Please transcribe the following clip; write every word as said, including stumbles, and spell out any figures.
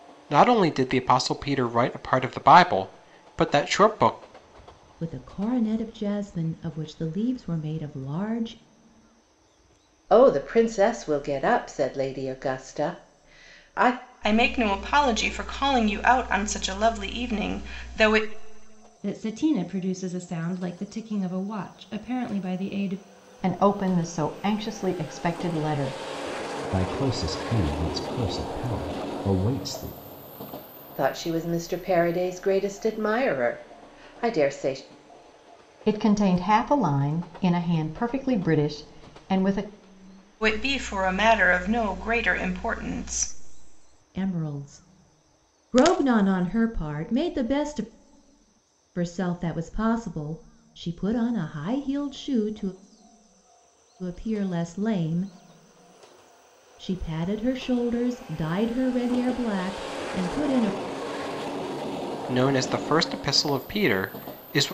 Not only did the Apostle Peter write a part of the Bible, but that short book, with a coronet of jasmine, of which the leaves were made of large... "Oh, the princess will get up," said Lady Augusta. I... I make no apology for calling you out on such a lovely evening, though it... That Satina produces a sound like the ticking of a watch, apparently by the aid of... And open the so anxiously expected letter. Thy closest hand waits close at power, or waits thee. Thought she was Mister Paraday's greatest admirer. I dare say... She... It contained half a line, in a hand perfectly British, and with a... It be for a matter of no greater importance. Emeralds. Grognon, on her part, made the best of herself that was possible. She put on a high-heeled shoe to, to appear less lame. She padded her shoulders, dyed her red hair black, and put in a... Known as the First Epistle of Peter, is...